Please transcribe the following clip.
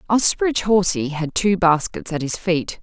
Osterbridge Horsey had 2 baskets at his feet.